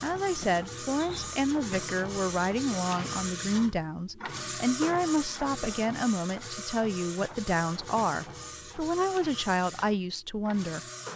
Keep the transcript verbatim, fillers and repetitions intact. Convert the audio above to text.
As I said, Florence and the vicar were riding along on the green downs, and here I must stop again a moment to tell you what the downs are, for when I was a child I used to wonder.